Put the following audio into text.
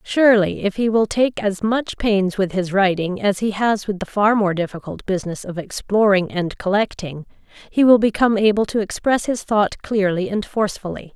Surely, if he will take as much pains with his writing as he has with the far more difficult business of exploring and collecting, he will become able to express his thought clearly and forcefully.